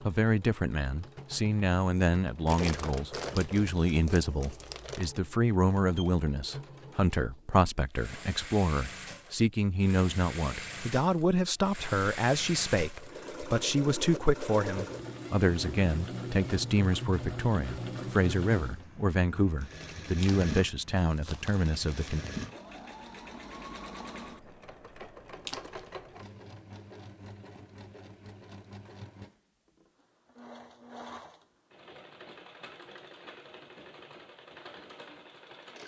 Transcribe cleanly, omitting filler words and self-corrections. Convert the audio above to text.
A very different man, seen now and then at long intervals, but usually invisible, is the free roamer of the wilderness, hunter, prospector, explorer, seeking he knows not what. The god would have stopped her as she spake, but she was too quick for him. Others, again, take the steamers for Victoria, Fraser River, or Vancouver, the new ambitious town at the terminus of the continent.